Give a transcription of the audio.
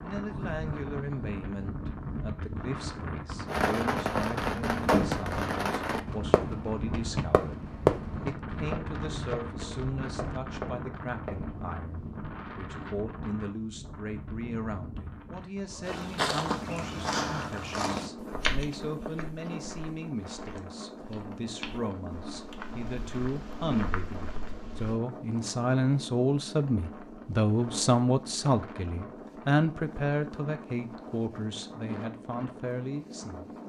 in a little angular embayment at the cliff's base, almost right on the side was the body discovered. It came to the surface soon as touched by the crackling iron, which caught in the loose drapery around it. What he has said in his unconscious confessions lays open many seeming mysteries of this romance, hitherto unrevealed. So in silence all submit, though somewhat sulkily, and prepare to vacate quarters they had found fairly snug.